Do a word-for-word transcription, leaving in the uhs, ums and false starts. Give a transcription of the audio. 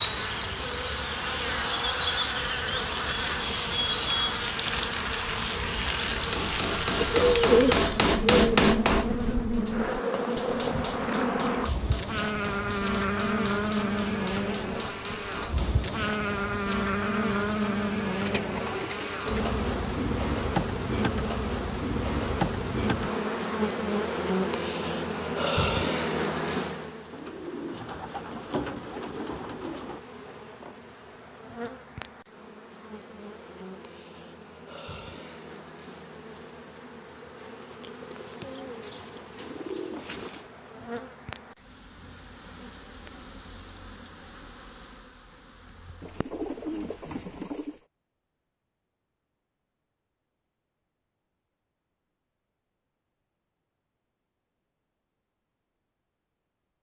(no speech)